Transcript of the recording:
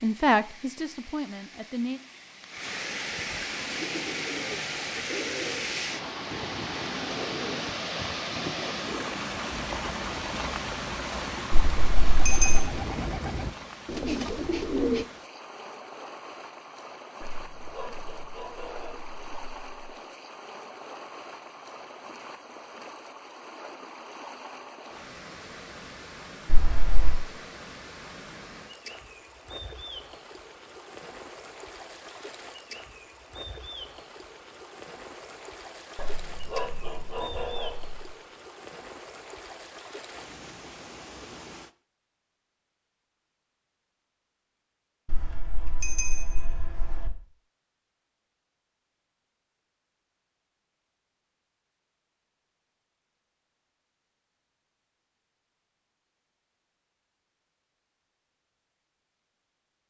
In fact, his disappointment at the nature